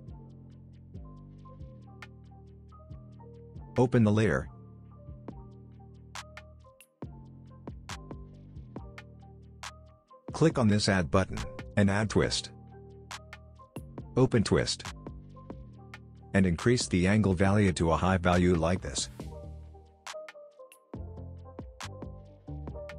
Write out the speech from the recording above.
Open the layer. Click on this Add button, and add twist. Open twist. And increase the angle value to a high value like this.